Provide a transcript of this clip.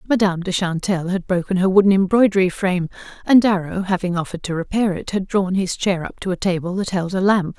Madame de Chantelle had broken her wooden embroidery frame, and Darrow, having offered to repair it, had drawn his chair up to a table that held a lamp,